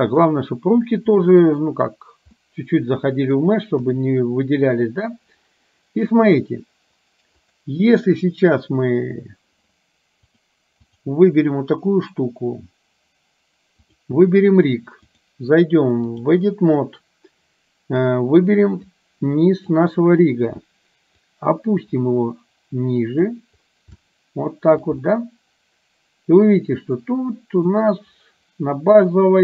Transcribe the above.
А главное, чтобы руки тоже, ну как, чуть-чуть заходили в mesh, чтобы не выделялись, да. И смотрите, если сейчас мы выберем вот такую штуку, выберем rig, зайдем в Edit Mode, выберем низ нашего рига, опустим его ниже, вот так вот, да, и вы видите, что тут у нас на базовой